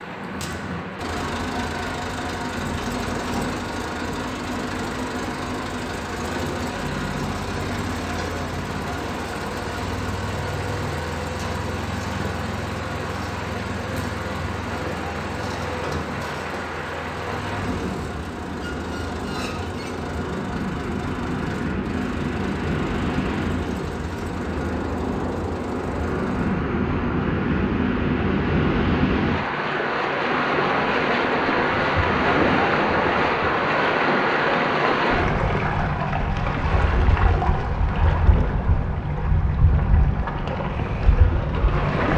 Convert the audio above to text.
(no speech)